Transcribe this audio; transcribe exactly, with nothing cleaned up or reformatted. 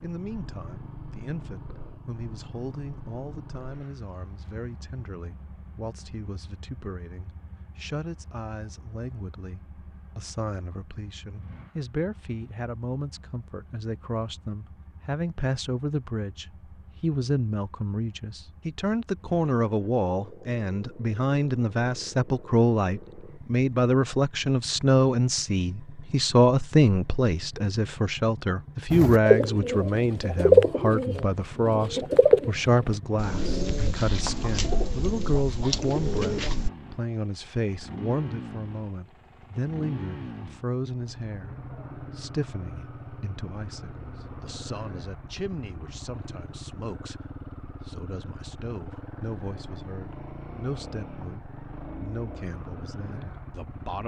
In the meantime, the infant, whom he was holding all the time in his arms very tenderly, whilst he was vituperating, shut its eyes languidly, a sign of repletion. His bare feet had a moment's comfort as they crossed them. Having passed over the bridge, he was in Melcombe Regis. He turned the corner of a wall, and, behind in the vast sepulchral light, made by the reflection of snow and sea, he saw a thing placed as if for shelter. The few rags which remained to him, hardened by the frost, were sharp as glass, and cut his skin. The little girl's lukewarm breath, playing on his face, warmed it for a moment, then lingered and froze in his hair, stiffening it into icicles. The sun is a chimney which sometimes smokes. So does my stove. No voice was heard. No step moved. No candle was lighted. The bottom